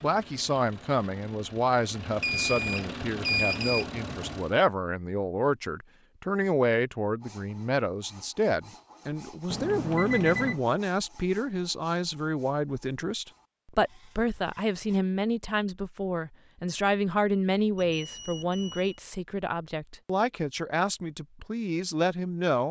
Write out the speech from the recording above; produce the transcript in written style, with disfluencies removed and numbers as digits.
Blackie saw him coming and was wise enough to suddenly appear to have no interest whatever in the Old Orchard, turning away toward the Green Meadows instead. "And was there a worm in every one?" asked Peter, his eyes very wide with interest. "But, Bertha, I have seen him many times before, and striving hard in many ways for one great sacred object." "Flycatcher asked me to please let him know